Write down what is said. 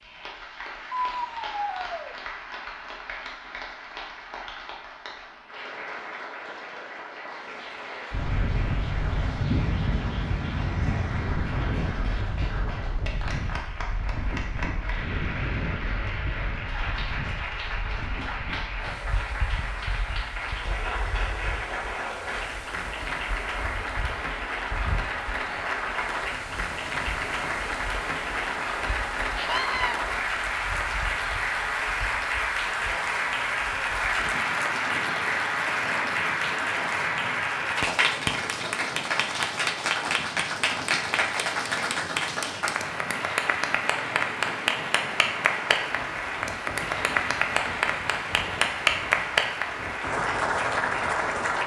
(no speech)